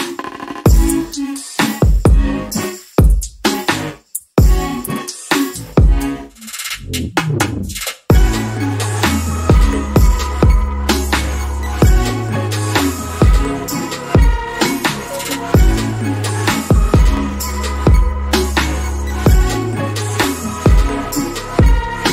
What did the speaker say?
(no speech)